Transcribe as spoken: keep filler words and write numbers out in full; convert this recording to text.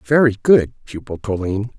Very good, pupil Colleen.